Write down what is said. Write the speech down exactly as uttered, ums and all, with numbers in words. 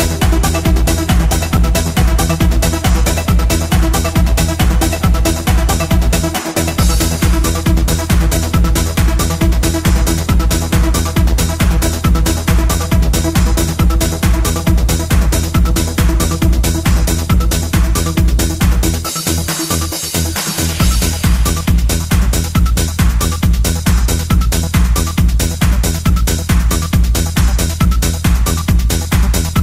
(no speech)